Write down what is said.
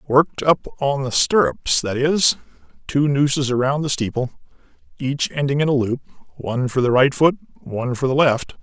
Worked up on the stirrups, that is, 2 nooses around the steeple, each ending in a loop, one for the right foot, one for the left,